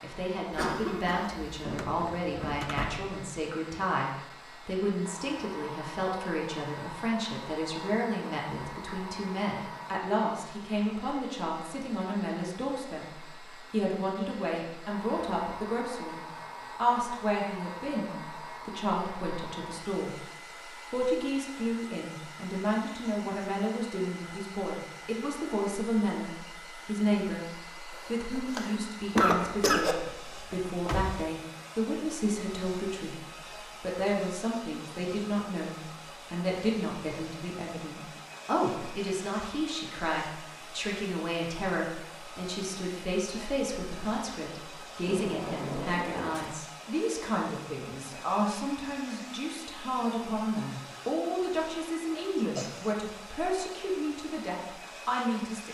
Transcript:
If they had not been bound to each other already by a natural and sacred tie, they would instinctively have felt for each other a friendship that is rarely met with between two men. At last he came upon the child sitting on Amella's doorstep. He had wandered away and brought up at the grocery. Asked where he had been, the child pointed to the store. Portuguese flew in and demanded to know what Amella was doing with his boy. It was the voice of Amella, his neighbour, with whom he used to be friends before that day. The witnesses had told the truth, but there were some things they did not know, and that did not get into the evidence. "Oh, it is not he," she cried, shrinking away in terror, and she stood face to face with the conscript, gazing at him with haggard eyes. "These kind of things are sometimes deuced hard upon a man. All the duchesses in England were to persecute me to the death. I mean to stay